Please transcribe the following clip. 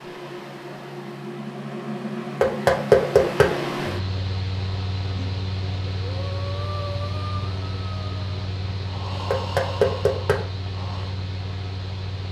(no speech)